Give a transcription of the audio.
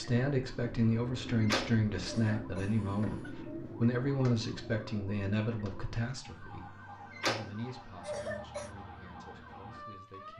Stand expecting the overstrained string to snap at any moment. When everyone is expecting the inevitable catastrophe, as many as possible must try to answer as closely as they